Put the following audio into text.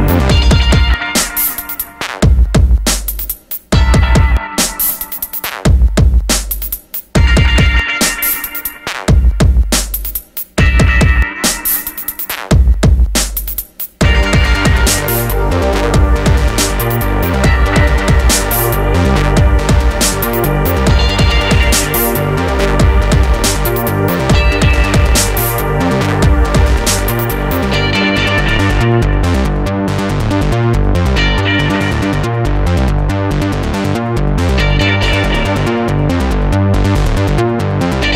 (no speech)